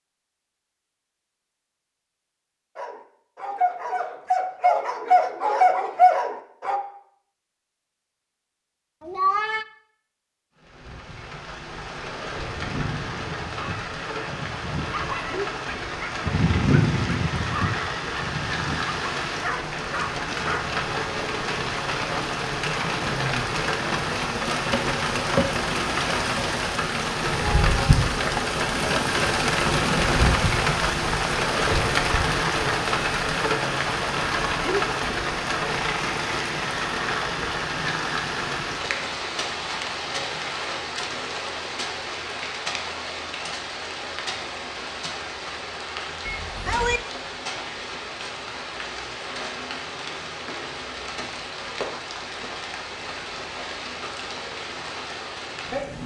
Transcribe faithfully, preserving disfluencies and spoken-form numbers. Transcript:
Hey.